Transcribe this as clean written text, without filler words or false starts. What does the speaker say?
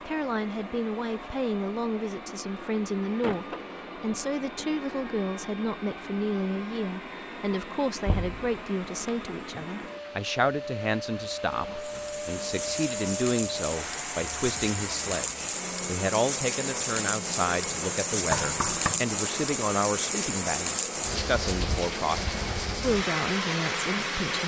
Caroline had been away paying a long visit to some friends in the north, and so the two little girls had not met for nearly a year, and of course they had a great deal to say to each other. I shouted to Hansen to stop, and succeeded in doing so by twisting his sledge. We had all taken a turn outside to look at the weather, and were sitting on our sleeping bags discussing the poor Protestants. "Will, darling," he answered, pinching